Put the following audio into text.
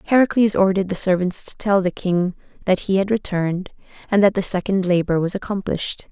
Heracles ordered the servants to tell the king that he had returned and that the second labor was accomplished.